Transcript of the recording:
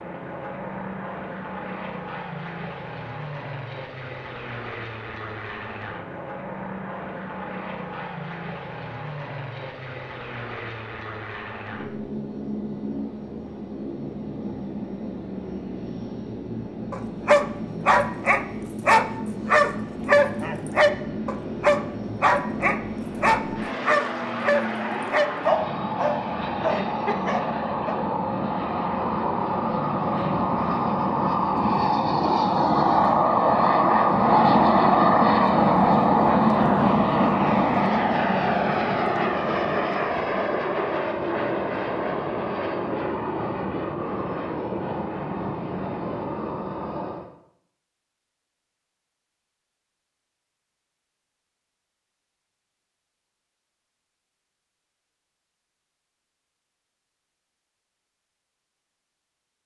(no speech)